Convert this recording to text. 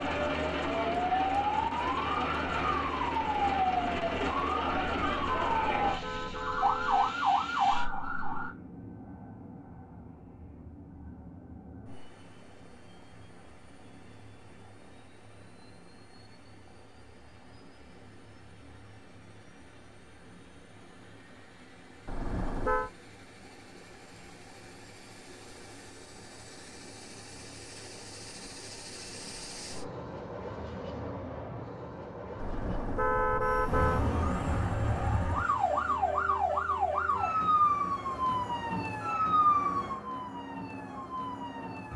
(no speech)